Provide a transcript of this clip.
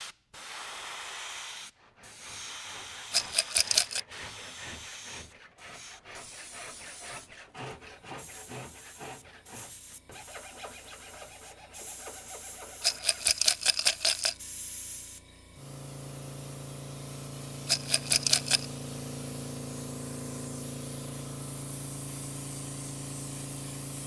(no speech)